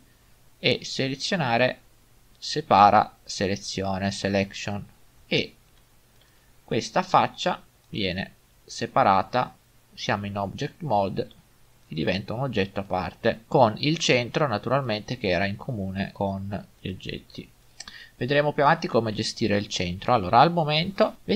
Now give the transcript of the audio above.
e selezionare separa selezione selection, e questa faccia viene separata, siamo in object mode e diventa un oggetto a parte, con il centro naturalmente che era in comune con gli oggetti. Vedremo più avanti come gestire il centro. Allora, al momento